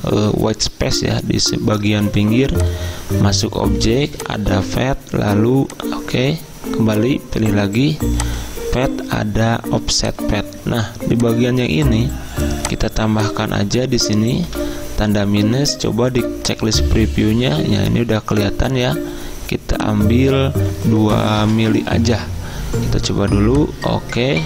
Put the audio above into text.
white space ya di bagian pinggir, masuk objek, ada fade, lalu kembali pilih lagi pad, ada offset pad. Nah, di bagian yang ini kita tambahkan aja di sini tanda minus. Coba di checklist previewnya ya, ini udah kelihatan ya. Kita ambil 2 mili aja, kita coba dulu.